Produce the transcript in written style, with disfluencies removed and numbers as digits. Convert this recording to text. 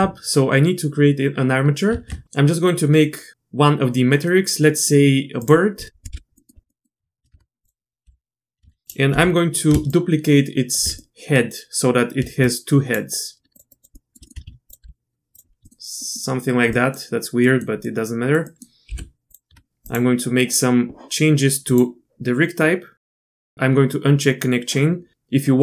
So I need to create an armature. I'm just going to make one of the metrics, let's say a bird. And I'm going to duplicate its head so that it has 2 heads. Something like that. That's weird, but it doesn't matter. I'm going to make some changes to the rig type. I'm going to uncheck connect chain. If you